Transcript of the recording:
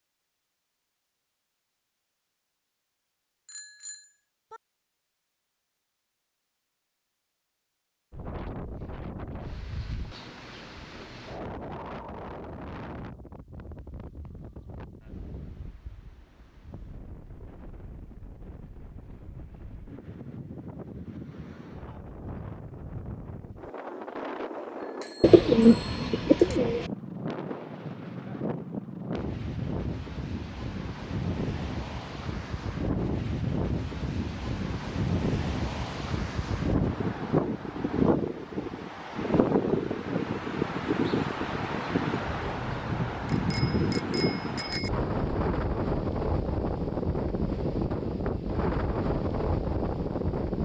(no speech)